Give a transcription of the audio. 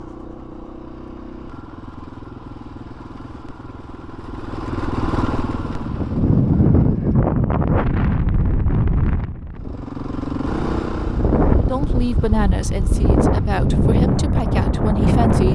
Don't leave bananas and seeds about for him to pick out when he fancies.